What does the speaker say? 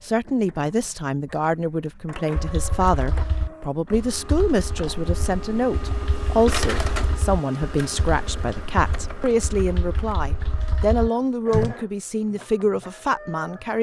Certainly by this time the gardener would have complained to his father. Probably the schoolmistress would have sent a note. Also, someone had been scratched by the cat. Furiously in reply. Then along the road could be seen the figure of a fat man carrying